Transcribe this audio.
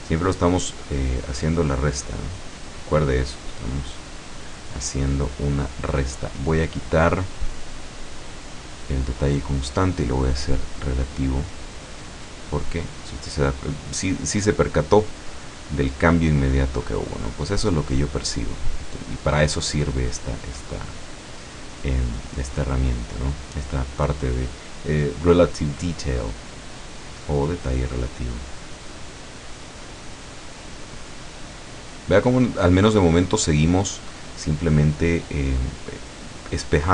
Siempre lo estamos haciendo la resta, ¿no? Recuerde eso, estamos haciendo una resta. Voy a quitar el detalle constante y lo voy a hacer relativo, porque si usted si se percató del cambio inmediato que hubo, ¿no? Pues eso es lo que yo percibo, y para eso sirve esta herramienta, ¿no? Esta parte de relative detail o detalle relativo. Vea cómo al menos de momento seguimos simplemente espejando